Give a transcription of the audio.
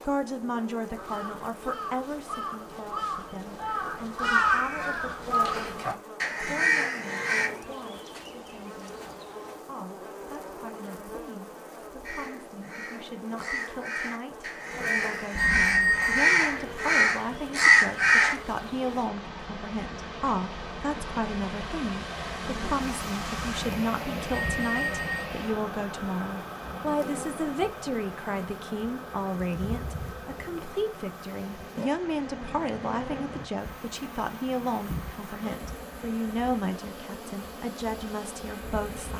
Guards of Monsieur the Cardinal are forever seeking quarrels with him, and for the honor of the court, four young men are obliged to defend him. Oh, that's quite another thing. But promise me that you should not be killed tonight, and we will go tomorrow. The young man departed, laughing at the joke which he thought he alone could comprehend. Ah, that's quite another thing. But promise me that you should not be killed tonight, that you will go tomorrow. Why, this is a victory, cried the king, all radiant. A complete victory. The young man departed, laughing at the joke which he thought he alone could comprehend. For you know, my dear captain, a judge must hear both sides.